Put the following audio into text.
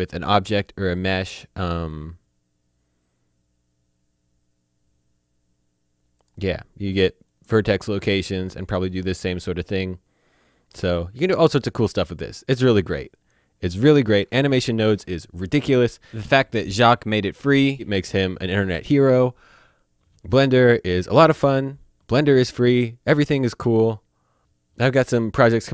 with an object or a mesh. Yeah, you get vertex locations and probably do the same sort of thing. So you can do all sorts of cool stuff with this. It's really great. It's really great. Animation nodes is ridiculous. The fact that Jacques made it free, it makes him an internet hero. Blender is a lot of fun. Blender is free. Everything is cool. I've got some projects